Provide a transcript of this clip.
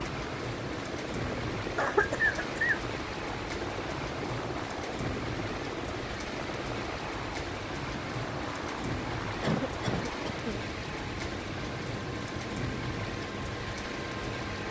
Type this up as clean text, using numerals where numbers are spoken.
(no speech)